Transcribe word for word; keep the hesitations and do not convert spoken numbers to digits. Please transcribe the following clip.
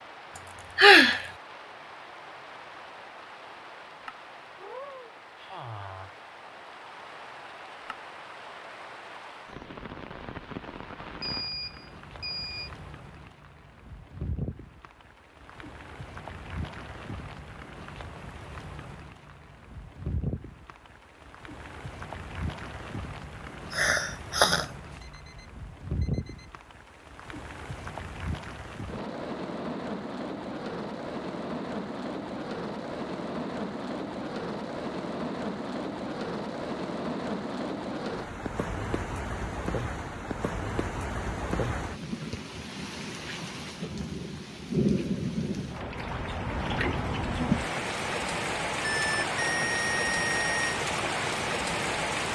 (no speech)